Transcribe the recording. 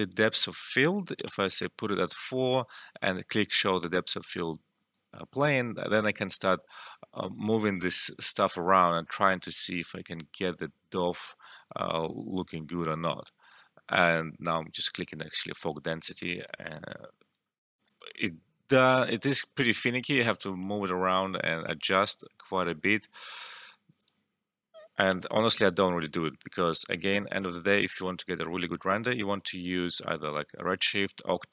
The depth of field, if I say put it at 4 and click show the depth of field plane, then I can start moving this stuff around and trying to see if I can get the DOF looking good or not. And now I'm just clicking actually fog density. It is pretty finicky. You have to move it around and adjust quite a bit. And honestly, I don't really do it because, again, end of the day, if you want to get a really good render, you want to use either like a Redshift, Octane,